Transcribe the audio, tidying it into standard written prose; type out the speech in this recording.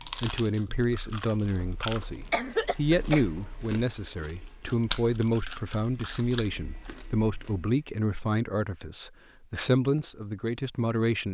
into an imperious domineering policy. He yet knew, when necessary, to employ the most profound dissimulation, the most oblique and refined artifice, the semblance of the greatest moderation